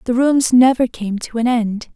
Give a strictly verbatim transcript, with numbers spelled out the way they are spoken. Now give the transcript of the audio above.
The rooms never came to an end.